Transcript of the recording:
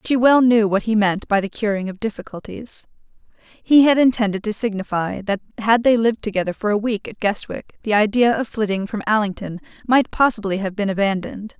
She well knew what he meant by the curing of difficulties. He had intended to signify that, had they lived together for a week at Guestwick, the idea of flitting from Allington might possibly have been abandoned.